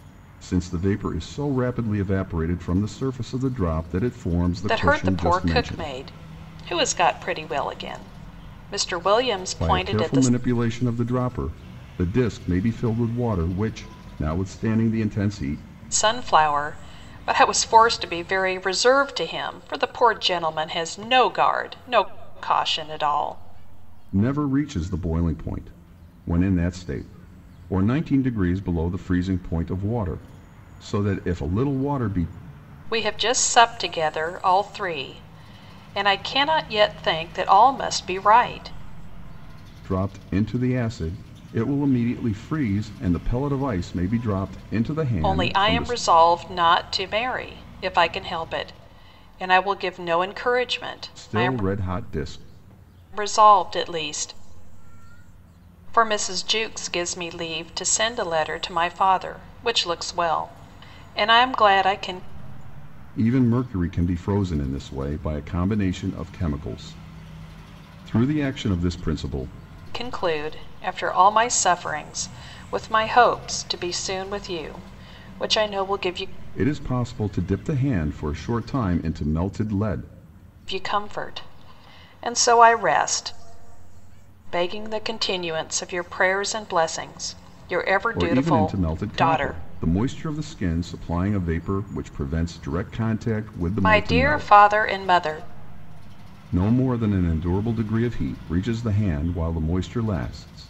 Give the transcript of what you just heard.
since the vapor is so rapidly evaporated from the surface of the drop that it forms the cushion just mentioned. That hurt the poor cook-maid, who has got pretty well again. Mr. Williams pointed at the... By a careful manipulation of the dropper, the disc may be filled with water which, notwithstanding the intense heat, Sunflower, but I was forced to be very reserved to him, for the poor gentleman has no guard, no caution at all. Never reaches the boiling point, when in that state, or 19 degrees below the freezing point of water, so that if a little water be... We have just supped together, all three, and I cannot yet think that all must be right. Dropped into the acid, it will immediately freeze, and the pellet of ice may be dropped into the hand. Only I am resolved not to marry, if I can help it, and I will give no encouragement. Still red-hot disc. Resolved, at least. For Mrs. Jewkes gives me leave to send a letter to my father, which looks well, and I am glad I can... Even mercury can be frozen in this way by a combination of chemicals. Through the action of this principle, conclude, after all my sufferings, with my hopes to be soon with you, which I know will give you... It is possible to dip the hand for a short time into melted lead. Give you comfort. And so I rest, begging the continuance of your prayers and blessings, your ever dutiful daughter. The moisture of the skin supplying a vapor which prevents direct contact with the molten metal. My dear father and mother. No more than an endurable degree of heat reaches the hand while the moisture lasts.